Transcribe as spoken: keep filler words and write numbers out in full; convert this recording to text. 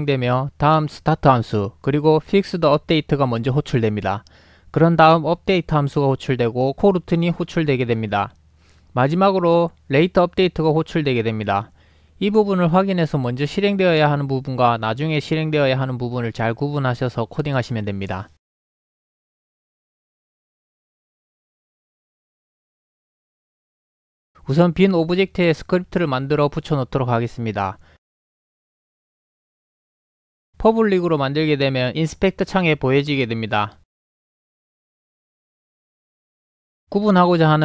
되며 다음 스타트 함수 그리고 fixed update가 먼저 호출됩니다. 그런 다음 업데이트 함수가 호출되고 코루틴이 호출되게 됩니다. 마지막으로 레이트 업데이트가 호출되게 됩니다. 이 부분을 확인해서 먼저 실행되어야 하는 부분과 나중에 실행되어야 하는 부분을 잘 구분하셔서 코딩하시면 됩니다. 우선 빈 오브젝트에 스크립트를 만들어 붙여 놓도록 하겠습니다. 퍼블릭으로 만들게 되면 인스펙트 창에 보여지게 됩니다. 구분하고자 하는